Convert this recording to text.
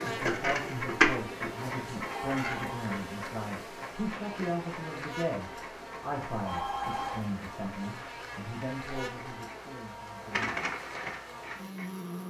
Who's got the alpha of the day? I fired, exclaimed the sentinel, and he then told me he was